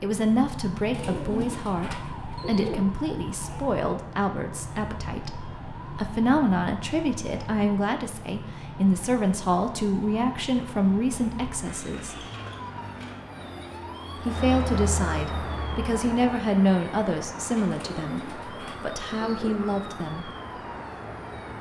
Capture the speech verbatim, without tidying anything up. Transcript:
It was enough to break a boy's heart, and it completely spoiled Albert's appetite. A phenomenon attributed, I am glad to say, in the servants' hall to reaction from recent excesses. He failed to decide, because he never had known others similar to them, but how he loved them.